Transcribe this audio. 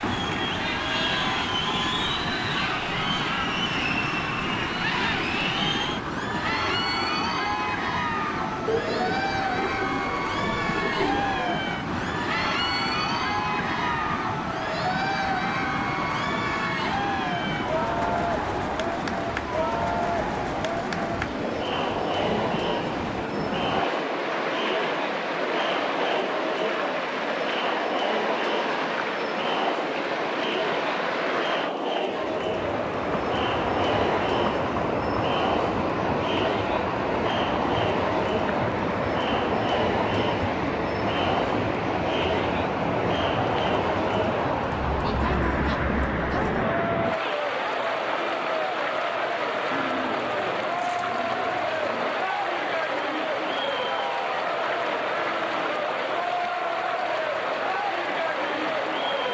(no speech)